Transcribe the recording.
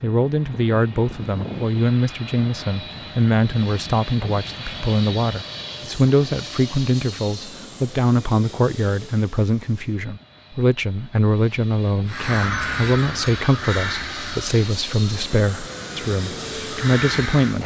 They rolled into the yard, both of them, while you and Mr. Jamieson and Manton were stopping to watch the people in the water. Its windows at frequent intervals looked down upon the courtyard and the present confusion. Religion, and religion alone, can, I will not say comfort us, but save us from despair. Its room. To my disappointment,